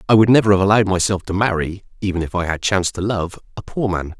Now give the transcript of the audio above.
I would never have allowed myself to marry, even if I had chance to love, a poor man.